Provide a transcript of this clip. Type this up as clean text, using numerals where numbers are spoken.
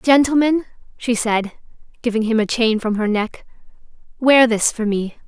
"Gentlemen," she said, giving him a chain from her neck, "wear this for me."